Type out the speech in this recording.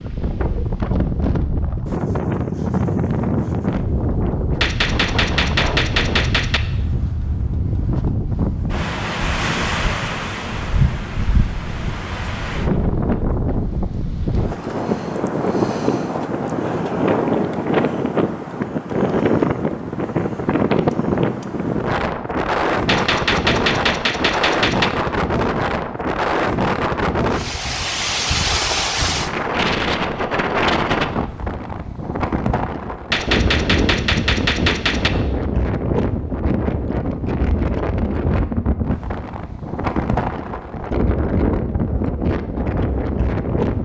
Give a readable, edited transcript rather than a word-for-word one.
(no speech)